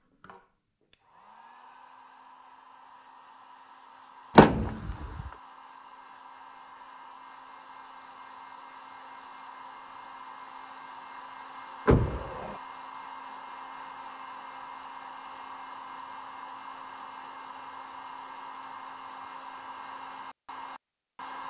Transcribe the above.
(no speech)